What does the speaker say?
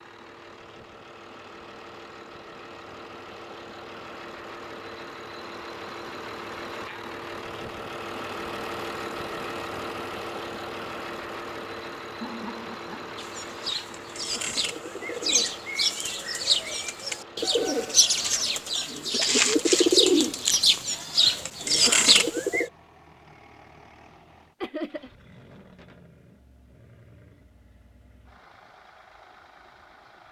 (no speech)